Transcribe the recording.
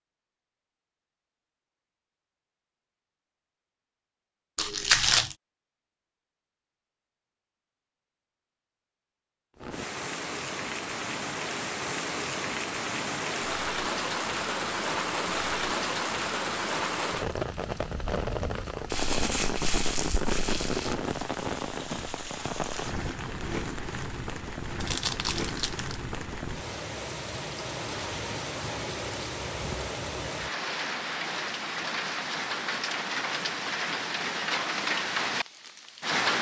(no speech)